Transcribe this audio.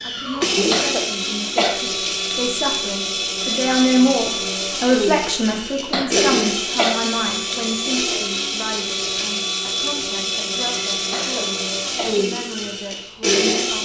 I could not see expressions in the pictures. They suffered, but they are no more. A reflection that quickly summons upon my mind when sympathy rises, and a content that dwells there for close, the memory of it will